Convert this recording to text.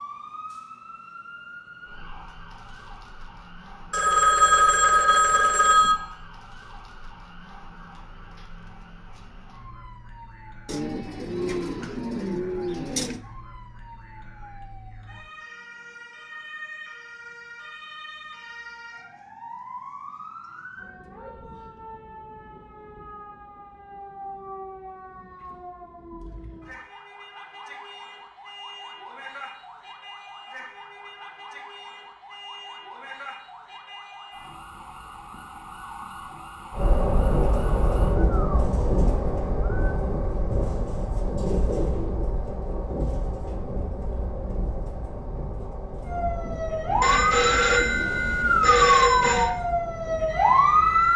(no speech)